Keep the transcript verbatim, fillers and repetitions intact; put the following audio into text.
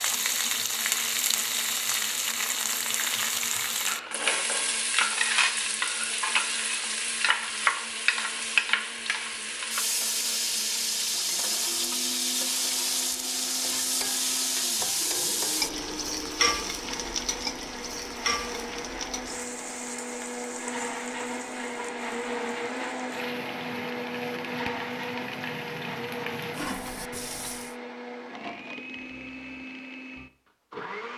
(no speech)